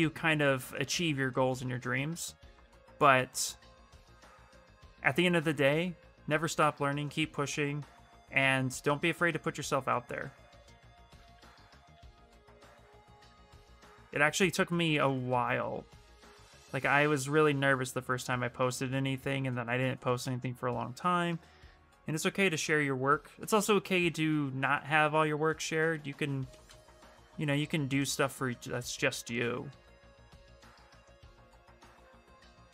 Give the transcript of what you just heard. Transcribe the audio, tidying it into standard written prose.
you kind of achieve your goals and your dreams. But at the end of the day, never stop learning, keep pushing, and don't be afraid to put yourself out there. It actually took me a while. Like, I was really nervous the first time I posted anything, and then I didn't post anything for a long time. And it's okay to share your work. It's also okay to not have all your work shared. You can, you know, you can do stuff that's just you.